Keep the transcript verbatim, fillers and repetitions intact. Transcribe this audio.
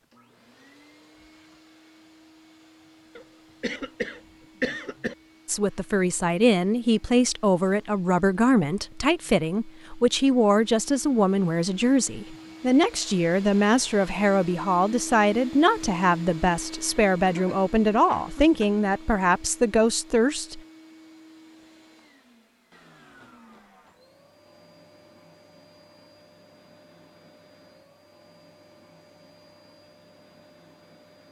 With the furry side in, he placed over it a rubber garment, tight-fitting, which he wore just as a woman wears a jersey. The next year, the master of Harrowby Hall decided not to have the best spare bedroom opened at all, thinking that perhaps the ghost thirst